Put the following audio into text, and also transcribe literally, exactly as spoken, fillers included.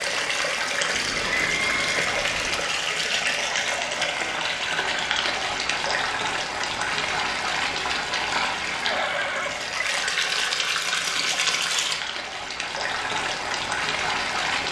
(no speech)